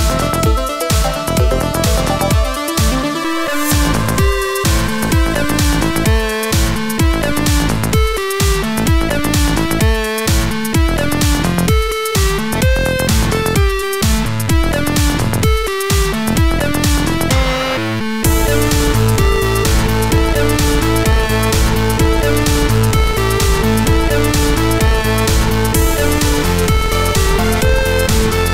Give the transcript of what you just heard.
(no speech)